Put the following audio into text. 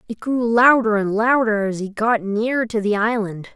It grew louder and louder as he got nearer to the island.